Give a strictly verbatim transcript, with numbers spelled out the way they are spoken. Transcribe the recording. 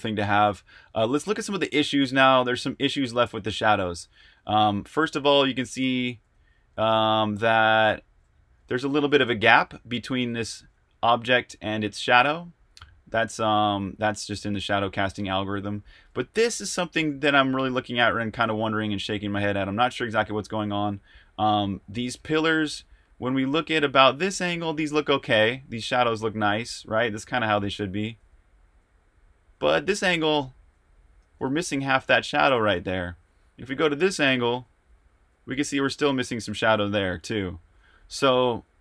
thing to have. Uh, let's look at some of the issues now. There's some issues left with the shadows. Um, first of all, you can see um, that there's a little bit of a gap between this object and its shadow. That's um, that's just in the shadow casting algorithm. But this is something that I'm really looking at and kind of wondering and shaking my head at. I'm not sure exactly what's going on. Um, these pillars, when we look at about this angle, these look okay. These shadows look nice, right? That's kind of how they should be. But this angle, we're missing half that shadow right there. If we go to this angle, we can see we're still missing some shadow there too. So